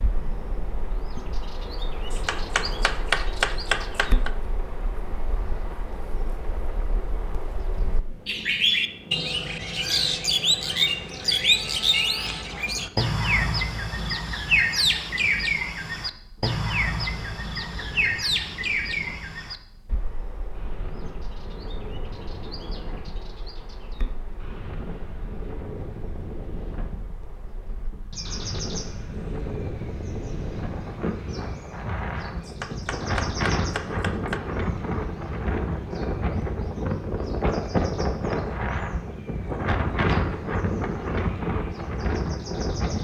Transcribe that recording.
(no speech)